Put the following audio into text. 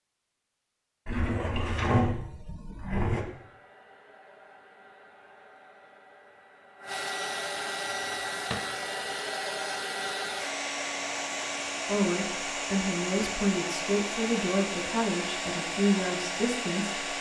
Forward, and her nose pointed straight for the door of the cottage at a few yards' distance,